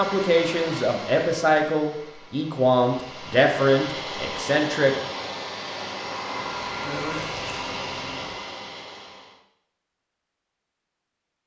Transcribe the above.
Applications of epicycle, equant, deferent, eccentric.